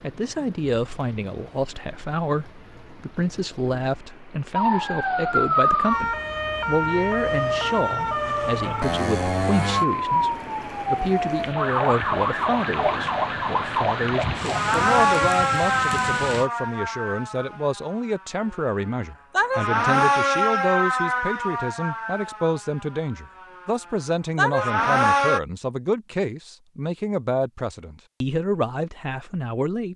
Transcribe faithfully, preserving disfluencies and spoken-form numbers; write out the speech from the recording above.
At this idea of finding a lost half hour, the princess laughed and found herself echoed by the company. Molière and Shaw, as he puts it with quaint seriousness, appear to be unaware of what a father is. What a father is to The Lord derived much of its support from the assurance that it was only a temporary measure, and intended to shield those whose patriotism had exposed them to danger, thus presenting the not uncommon occurrence of a good case making a bad precedent. He had arrived half an hour late,